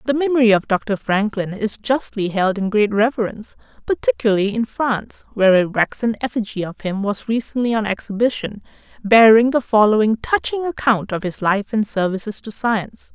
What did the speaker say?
The memory of Dr. Franklin is justly held in great reverence, particularly in France, where a waxen effigy of him was recently on exhibition, bearing the following touching account of his life and services to science.